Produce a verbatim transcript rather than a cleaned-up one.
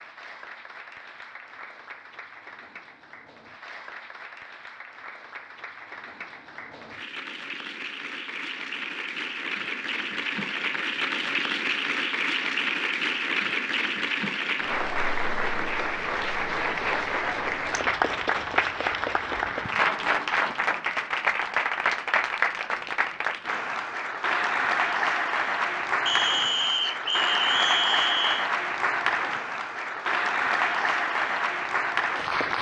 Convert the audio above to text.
(no speech)